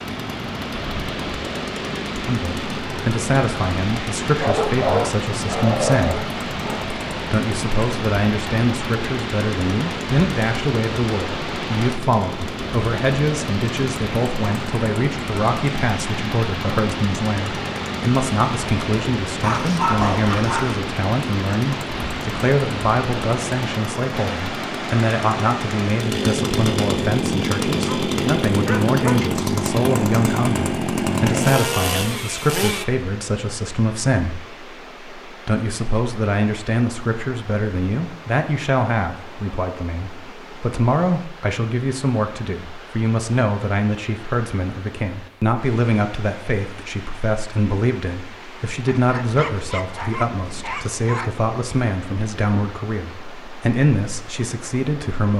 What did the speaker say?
And to satisfy him, the Scriptures favor such a system of sin. Don't you suppose that I understand the Scriptures better than you? Then it dashed away at the word. The youth followed. Over hedges and ditches they both went, till they reached the rocky pass which bordered the herdsman's land. And must not this conclusion be strengthened when they hear ministers of talent and learning declare that the Bible does sanction slaveholding, and that it ought not to be made a disciplinable offense in churches? Nothing would be more dangerous to the soul of a young convert, and to satisfy him, the Scriptures favored such a system of sin. Don't you suppose that I understand the Scriptures better than you? That you shall have, replied the man. But tomorrow I shall give you some work to do, for you must know that I am the chief herdsman of the king, not be living up to that faith that she professed and believed in, if she did not exert herself to the utmost to save the thoughtless man from his downward career. And in this she succeeded to her most